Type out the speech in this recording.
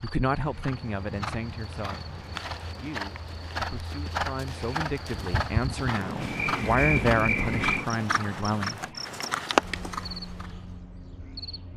You could not help thinking of it and saying to yourself, you pursue crime so vindictively, answer now. Why are there unpunished crimes in your dwelling?